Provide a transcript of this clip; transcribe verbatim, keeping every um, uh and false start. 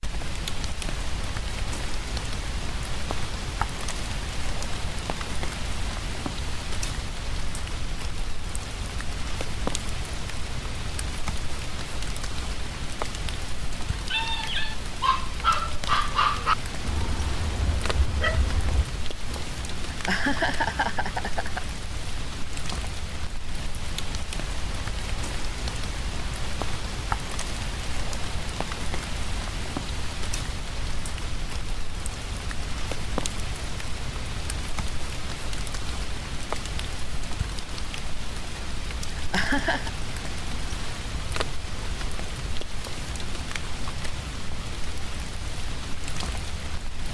(no speech)